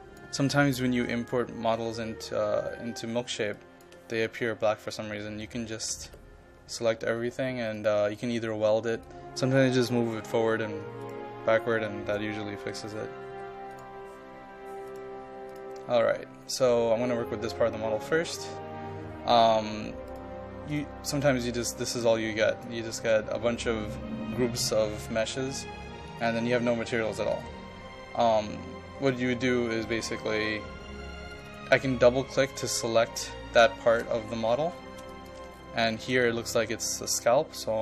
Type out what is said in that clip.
Sometimes when you import models into Milkshape, they appear black for some reason. You can just select everything and you can either weld it. Sometimes you just move it forward and backward, and that usually fixes it. Alright, so I'm going to work with this part of the model first. Sometimes this is all you get. You just get a bunch of groups of meshes, and then you have no materials at all. What you do is basically, I can double click to select that part of the model, and here it looks like it's a scalp, so